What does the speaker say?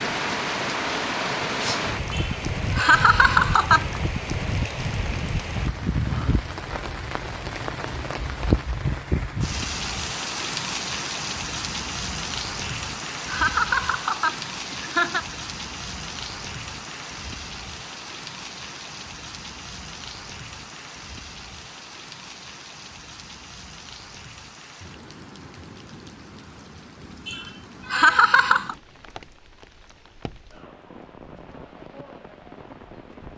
(no speech)